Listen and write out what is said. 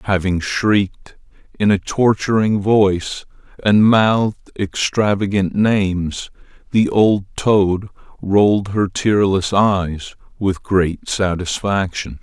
having shrieked in a torturing voice and mouthed extravagant names, the old toad rolled her tearless eyes with great satisfaction.